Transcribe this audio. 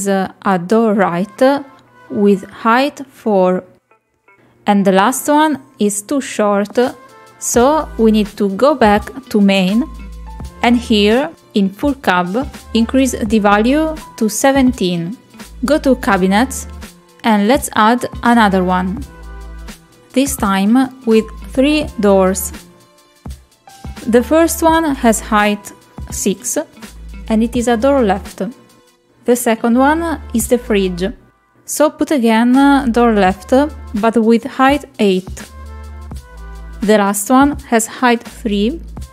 a door right with height 4. And the last one is too short, so we need to go back to main, and here in full cab increase the value to 17. Go to cabinets and let's add another one, this time with 3 doors. The first one has height 6 and it is a door left. The second one is the fridge, so put again door left but with height 8. The last one has height 3